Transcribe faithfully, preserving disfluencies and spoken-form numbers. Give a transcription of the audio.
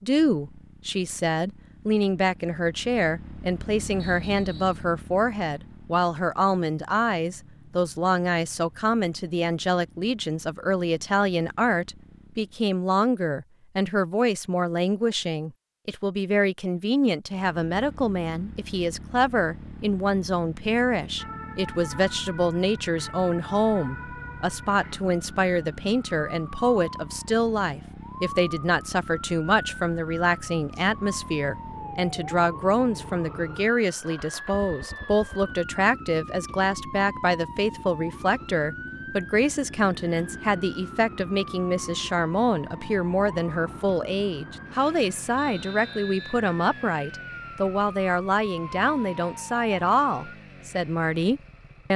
"Do," she said, leaning back in her chair and placing her hand above her forehead, while her almond eyes, those long eyes so common to the angelic legions of early Italian art, became longer and her voice more languishing. "It will be very convenient to have a medical man, if he is clever, in one's own parish." It was vegetable nature's own home, a spot to inspire the painter and poet of still life, if they did not suffer too much from the relaxing atmosphere, and to draw groans from the gregariously disposed. Both looked attractive as glassed back by the faithful reflector, but Grace's countenance had the effect of making Missus Charmon appear more than her full age. How they sigh directly we put 'em upright, though while they are lying down they don't sigh at all, said Marty.